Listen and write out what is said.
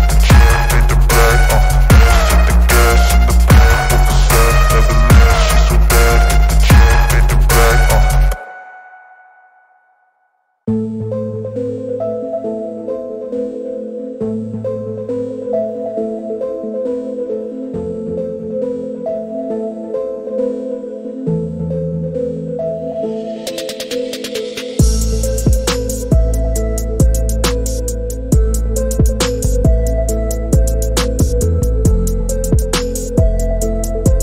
(no speech)